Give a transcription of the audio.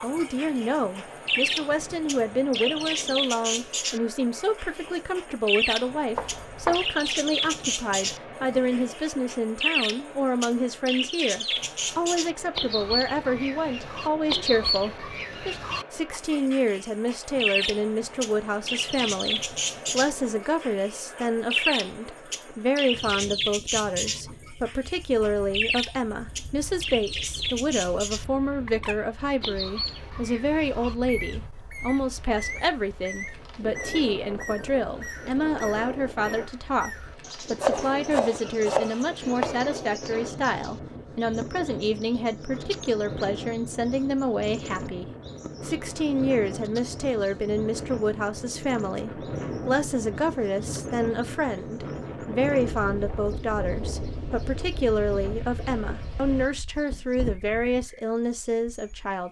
Oh dear, no. Mr. Weston, who had been a widower so long, and who seemed so perfectly comfortable without a wife, so constantly occupied, either in his business in town, or among his friends here, always acceptable wherever he went, always cheerful. 16 years had Miss Taylor been in Mr. Woodhouse's family, less as a governess than a friend, very fond of both daughters, but particularly of Emma. Mrs. Bates, the widow of a former vicar of Highbury, was a very old lady, almost past everything but tea and quadrille. Emma allowed her father to talk, but supplied her visitors in a much more satisfactory style, and on the present evening had particular pleasure in sending them away happy. 16 years had Miss Taylor been in Mr. Woodhouse's family, less as a governess than a friend, very fond of both daughters, but particularly of Emma, who nursed her through the various illnesses of childhood.